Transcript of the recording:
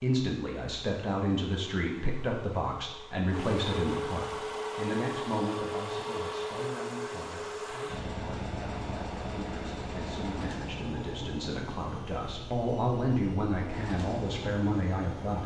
Instantly, I stepped out into the street, picked up the box, and replaced it in the car. In the next moment, the bicycle had spun around the corner, and soon vanished in the distance in a cloud of dust. Oh, I'll lend you when I can all the spare money I have got.